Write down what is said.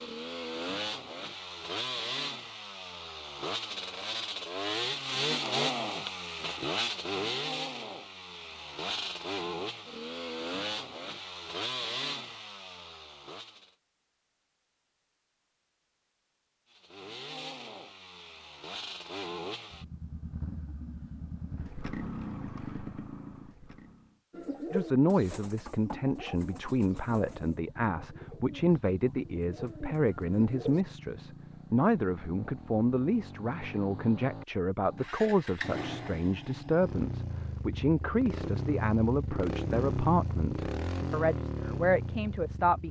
It was the noise of this contention between Pallet and the ass which invaded the ears of Peregrine and his mistress, neither of whom could form the least rational conjecture about the cause of such strange disturbance, which increased as the animal approached their apartment. A register, where it came to a stop